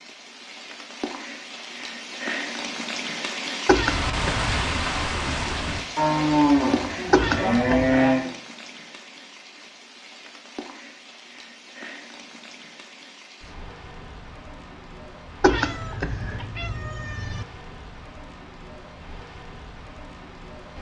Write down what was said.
(no speech)